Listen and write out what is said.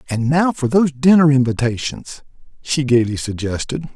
"And now for those dinner invitations," she gaily suggested.